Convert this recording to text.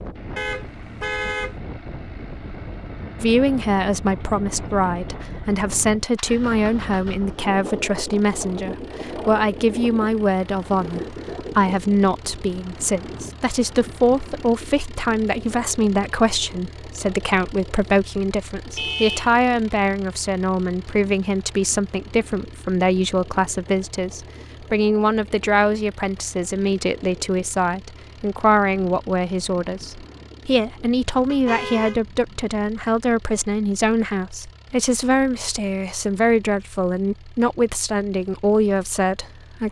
Viewing her as my promised bride, and have sent her to my own home in the care of a trusty messenger, where I give you my word of honour, I have not been since. That is the 4th or 5th time that you've asked me that question, said the Count with provoking indifference, the attire and bearing of Sir Norman proving him to be something different from their usual class of visitors, bringing one of the drowsy apprentices immediately to his side, inquiring what were his orders. Here, and he told me that he had abducted her and held her a prisoner in his own house. It is very mysterious and very dreadful, and notwithstanding all you have said, I